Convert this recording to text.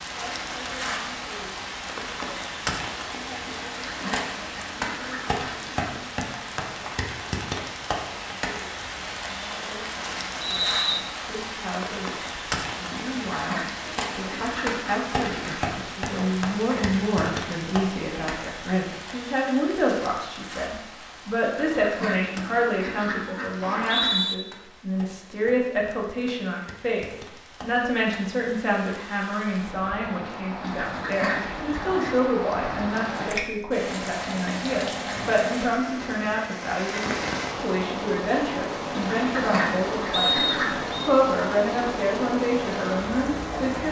它是meanwhile, it touches everything. It goes more and more to enthusiast after. Right. It has window frost, she said. But this explanation hardly accounted for her long absences and the mysterious exultation on her face. Not to mention certain sounds of hammering and sawing which came from downstairs. He was still a sober boy and not especially quick in catching an idea, but he promised to turn out as valuable so he should do adventures, and ventured on a bold flight. Clover, running upstairs one day to her own room, quizzed her